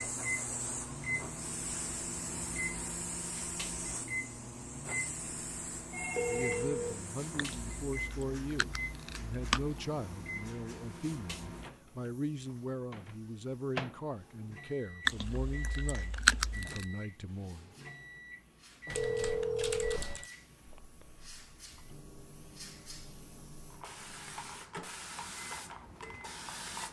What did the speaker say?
He had lived 104 score years, and had no child, male or female, by reason whereof he was ever in cark and care from morning to night, and from night to morn.